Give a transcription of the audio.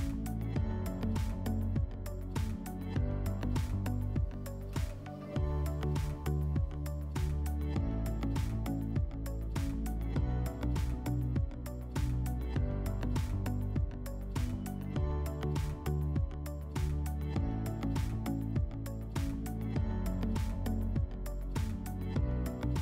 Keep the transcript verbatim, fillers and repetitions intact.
(no speech)